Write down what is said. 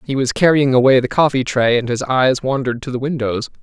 He was carrying away the coffee tray, and his eyes wandered to the windows.